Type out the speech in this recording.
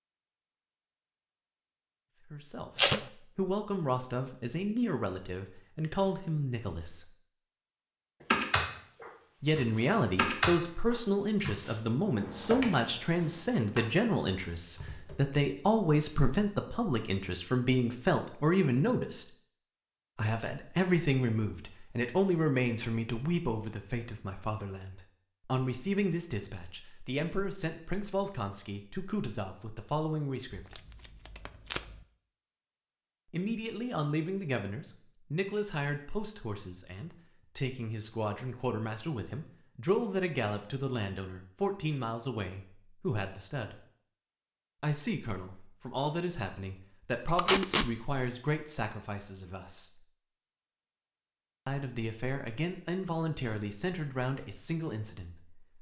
herself, who welcomed Rostov as a near relative and called him Nicholas. Yet in reality, those personal interests of the moment so much transcend the general interests that they always prevent the public interest from being felt or even noticed. I have had everything removed, and it only remains for me to weep over the fate of my fatherland. On receiving this dispatch, the Emperor sent Prince Volkonsky to Kutuzov with the following rescript. Immediately on leaving the governor's, Nicholas hired post horses and, taking his squadron quartermaster with him, drove at a gallop to the landowner 14 miles away, who had the stud. I see, Colonel, from all that is happening, that Providence requires great sacrifices of us. The side of the affair again involuntarily centered round a single incident.